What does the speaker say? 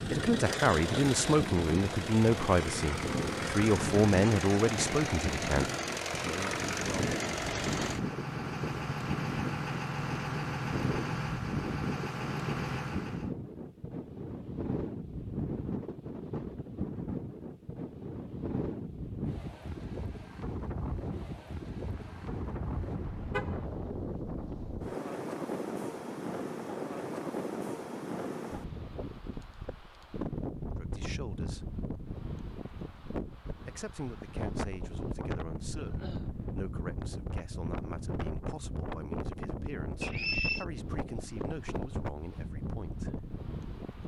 It occurred to Harry that in the smoking room there could be no privacy. 3 or 4 men had already spoken to the Count. Accepting that the Count's age was altogether uncertain, no correctness of guess on that matter being possible by means of his appearance, Harry's preconceived notion was wrong in every point.